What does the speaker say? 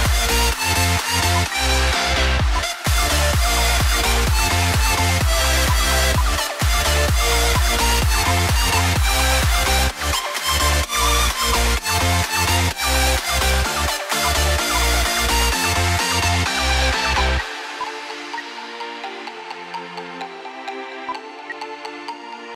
(no speech)